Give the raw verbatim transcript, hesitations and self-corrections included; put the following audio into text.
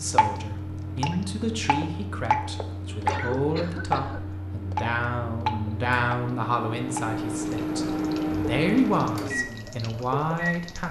soldier. Into the tree he crept, through the hole at the top, and down, down the hollow inside he slipped. And there he was, in a wide